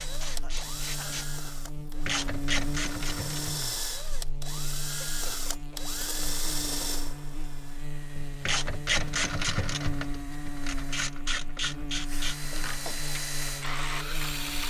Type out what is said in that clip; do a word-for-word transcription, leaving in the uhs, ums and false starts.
(no speech)